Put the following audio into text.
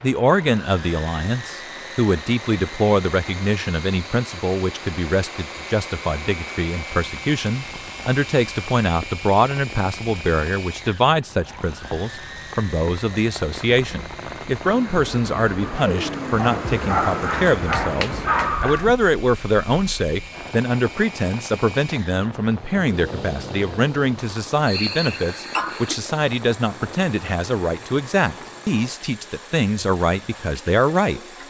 The organ of the Alliance, who would deeply deplore the recognition of any principle which could be wrested to justify bigotry and persecution, undertakes to point out the broad and impassable barrier which divides such principles from those of the association. If grown persons are to be punished for not taking proper care of themselves, I would rather it were for their own sake than under pretense of preventing them from impairing their capacity of rendering to society benefits which society does not pretend it has a right to exact. These teach that things are right because they are right.